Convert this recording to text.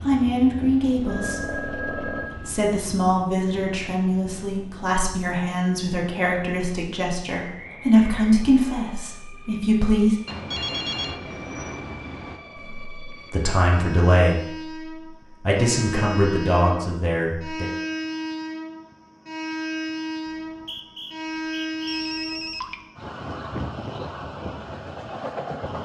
"I'm Anne of Green Gables," said the small visitor tremulously, clasping her hands with her characteristic gesture. "And I've come to confess, if you please." The time for delay. I disencumbered the dogs of their